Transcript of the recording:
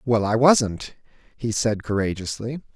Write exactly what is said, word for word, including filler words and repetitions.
"Well, I wasn't," he said courageously.